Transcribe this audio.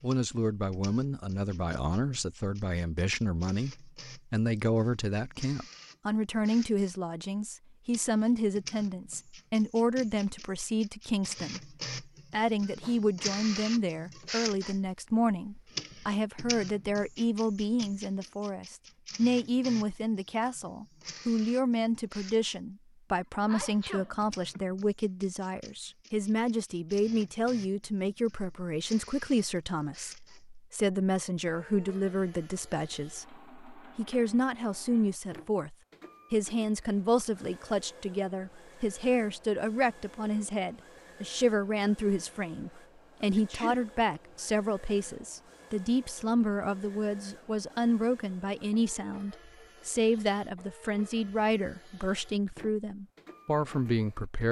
One is lured by women, another by honors, a third by ambition or money, and they go over to that camp. On returning to his lodgings, he summoned his attendants and ordered them to proceed to Kingston, adding that he would join them there early the next morning. I have heard that there are evil beings in the forest, nay, even within the castle, who lure men to perdition by promising to accomplish their wicked desires. His Majesty bade me tell you to make your preparations quickly, Sir Thomas, said the messenger who delivered the dispatches. He cares not how soon you set forth. His hands convulsively clutched together, his hair stood erect upon his head, a shiver ran through his frame, and he tottered back several paces. The deep slumber of the woods was unbroken by any sound, save that of the frenzied rider bursting through them. Far from being prepared